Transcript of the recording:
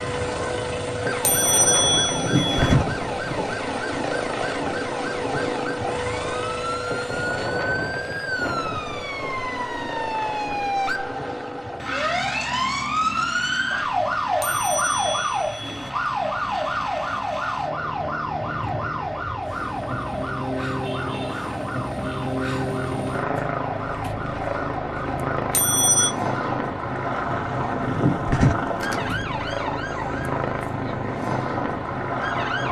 (no speech)